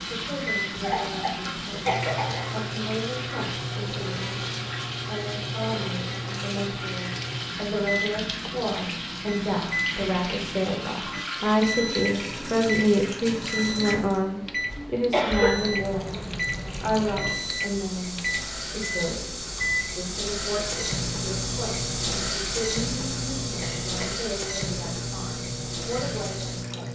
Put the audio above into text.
And death, the rapid citadel. I sit there, presently it creeps into my arm. It is small and warm. I rock and then it goes. This little fortress, this place, decision, and my faith in that time. What a blessing.